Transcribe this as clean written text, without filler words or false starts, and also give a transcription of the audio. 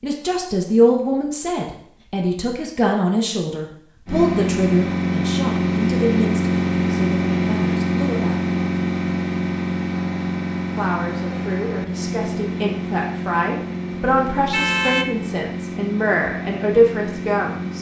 It is just as the old woman said." And he took his gun on his shoulder, pulled the trigger, and shot into the midst of it, so that the feathers flew about. Flowers and fruit are disgusting insect fright, but on precious frankincense and myrrh and odoriferous gums